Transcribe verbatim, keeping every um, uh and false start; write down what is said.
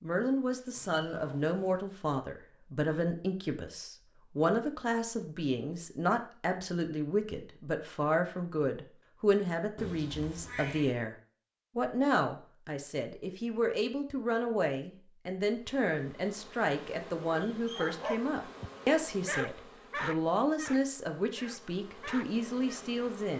Merlin was the son of no mortal father, but of an incubus, one of a class of beings not absolutely wicked, but far from good, who inhabit the regions of the air. "What now," I said, "if he were able to run away, and then turn and strike at the one who first came up?" "Yes," he said, "the lawlessness of which you speak too easily steals in.